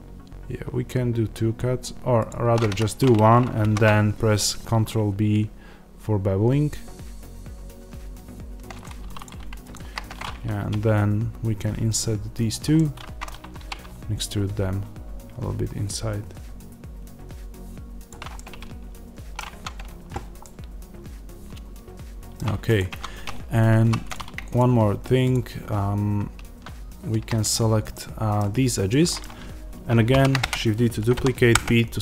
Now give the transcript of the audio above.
Yeah, we can do 2 cuts, or rather just do 1 and then press Ctrl B for beveling. Yeah, and then we can insert these 2 and extrude them a little bit inside. Okay, and one more thing, we can select these edges, and again Shift D to duplicate, P to